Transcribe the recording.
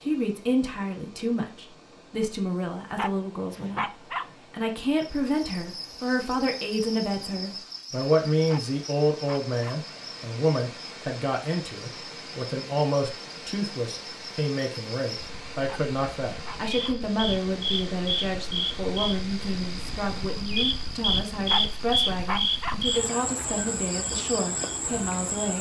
She reads entirely too much. This to Marilla as the little girls went up. And I can't prevent her, for her father aids and abets her. By what means the old man and woman had got into it, with an almost toothless haymaking rape, I could not fathom. I should think the mother would be a better judge than the poor woman who came in the scrub with you. Thomas hired an express wagon and took us all to spend the day at the shore, 10 miles away.